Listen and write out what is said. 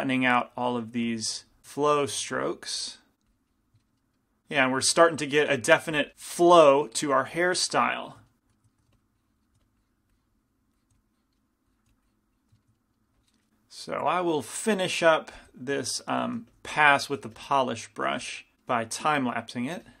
flattening out all of these flow strokes. Yeah, and we're starting to get a definite flow to our hairstyle. So I will finish up this pass with the polish brush by time-lapsing it.